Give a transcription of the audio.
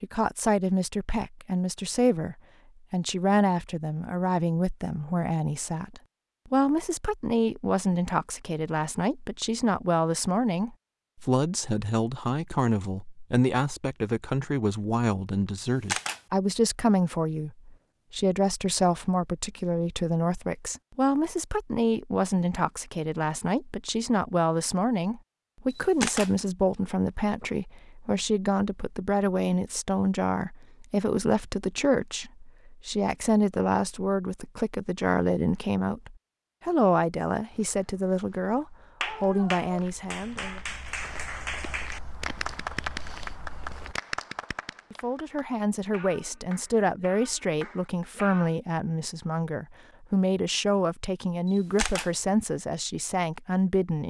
She caught sight of Mr. Peck and Mr. Saver, and she ran after them, arriving with them where Annie sat. "Well, Mrs. Putney wasn't intoxicated last night, but she's not well this morning." Floods had held high carnival, and the aspect of the country was wild and deserted. "I was just coming for you." She addressed herself more particularly to the Northwicks. "Well, Mrs. Putney wasn't intoxicated last night, but she's not well this morning." "We couldn't," said Mrs. Bolton from the pantry, where she had gone to put the bread away in its stone jar, "if it was left to the church." She accented the last word with the click of the jar lid and came out. "Hello, Idella," he said to the little girl, holding by Annie's hand. She folded her hands at her waist and stood up very straight, looking firmly at Mrs. Munger, who made a show of taking a new grip of her senses as she sank unbidden